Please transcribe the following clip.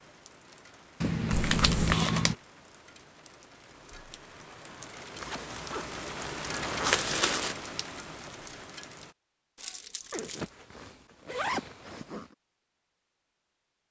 (no speech)